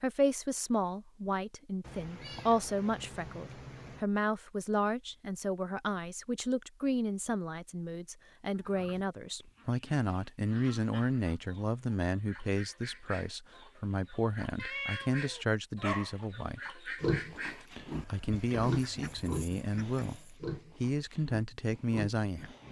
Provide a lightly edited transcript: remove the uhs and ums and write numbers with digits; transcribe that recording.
Her face was small, white and thin, also much freckled. Her mouth was large, and so were her eyes, which looked green in some lights and moods, and grey in others. I cannot, in reason or in nature, love the man who pays this price for my poor hand. I can discharge the duties of a wife. I can be all he seeks in me, and will. He is content to take me as I am.